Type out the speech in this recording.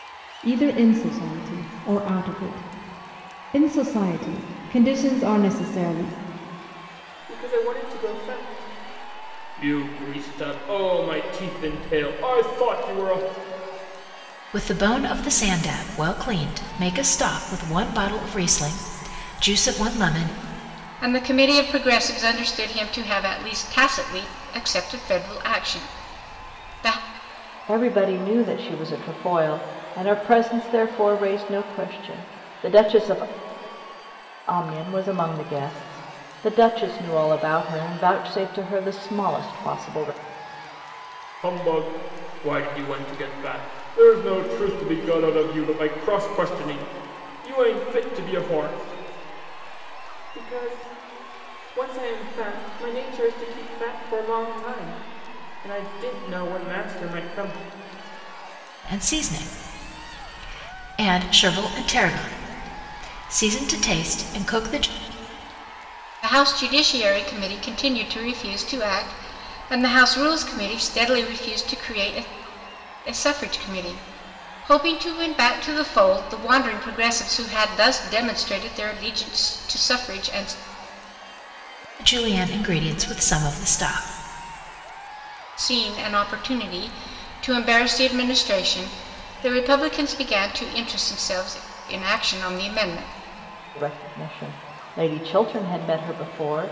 either in society or out of it. In society, conditions are necessary. Because I wanted to go fast. You greased up. Oh, my teeth and tail. I thought you were a... With the bone of the sand dab well cleaned, make a stock with 1 bottle of Riesling, juice of 1 lemon. And the Committee of Progressives understood him to have at least tacitly accepted federal action. Everybody knew that she was a Trefoil, and her presence therefore raised no question. The Duchess of Omnium was among the guests. The Duchess knew all about her and vouchsafed to her the smallest possible... Humbug! Why did you want to get back? There is no truth to be got out of you but by cross-questioning. You ain't fit to be a horse. Because once I am fat, my nature is to keep fat for a long time. And I didn't know when master might come. And seasoning. And chervil and tarragon. Season to taste and cook the... The House Judiciary Committee continued to refuse to act, and the House Rules Committee steadily refused to create a suffrage committee, hoping to win back to the fold the wandering progressives who had thus demonstrated their allegiance to suffrage and julienne ingredients with some of the stock. Seeing an opportunity to embarrass the administration, the Republicans began to interest themselves in action on the amendment. Recognition. Lady Chiltern had met her before,